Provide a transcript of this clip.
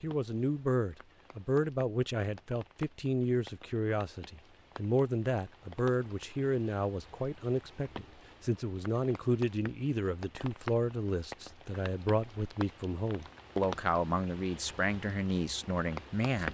Here was a new bird, a bird about which I had felt 15 years of curiosity, and more than that, a bird which here and now was quite unexpected, since it was not included in either of the 2 Florida lists that I had brought with me from home. A low cow among the reeds sprang to her knees, snorting, "Man!"